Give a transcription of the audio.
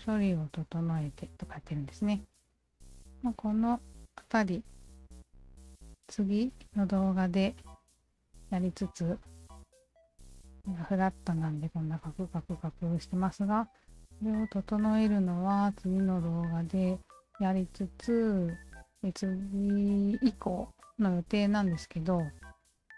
処理を整えてとかってるんですね。このあたり次の動画でやりつつ、フラットなんでこんなカクカクカクしてますが、これを整えるのは次の動画でやりつつ、次以降の予定なんですけど、